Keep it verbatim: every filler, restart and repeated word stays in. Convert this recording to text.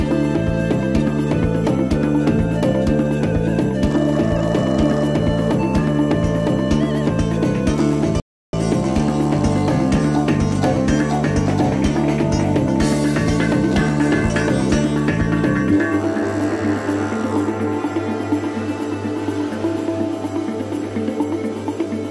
(no speech)